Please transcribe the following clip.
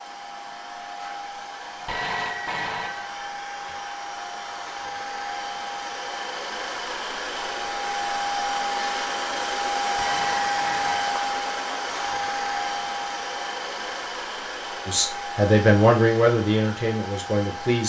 Had they been wondering whether the entertainment was going to please